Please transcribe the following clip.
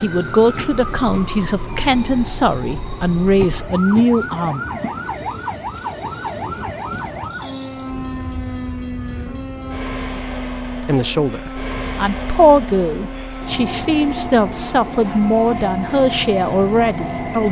He would go through the counties of Kent and Surrey and raise a new army. In the shoulder. And poor girl, she seems to have suffered more than her share already.